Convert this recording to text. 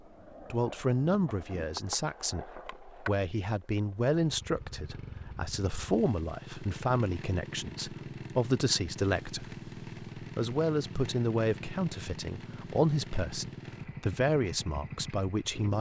dwelt for a number of years in Saxony, where he had been well instructed as to the former life and family connections of the deceased elector, as well as put in the way of counterfeiting on his person the various marks by which he might